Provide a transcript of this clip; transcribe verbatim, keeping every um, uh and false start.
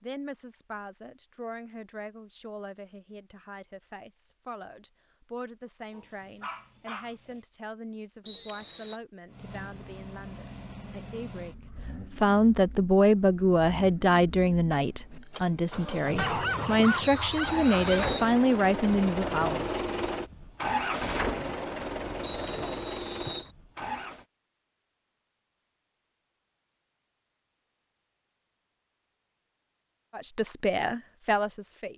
Then Missus Sparsit, drawing her draggled shawl over her head to hide her face, followed, boarded the same train, and hastened to tell the news of his wife's elopement to Bounderby in London. At daybreak, found that the boy Bagua had died during the night, on dysentery. My instruction to the natives finally ripened into the following. Much despair fell at his feet.